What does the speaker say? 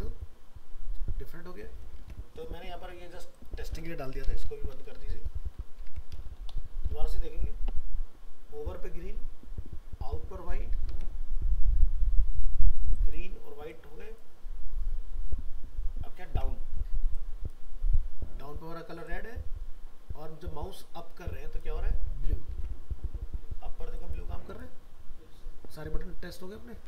Different हो गया। तो मैंने यहाँ पर ये जस्ट टेस्टिंग के लिए डाल दिया था, इसको भी बंद कर दीजिए। दोबारा से देखेंगे, ओवर पे ग्रीन, आउट पर वाइट, ग्रीन और वाइट हो गए। अब क्या डाउन पे हमारा कलर रेड है, और जब माउस अप कर रहे हैं तो क्या हो रहा है, ब्लू। अप पर देखो ब्लू काम कर रहे हैं। सारे बटन टेस्ट हो गए अपने।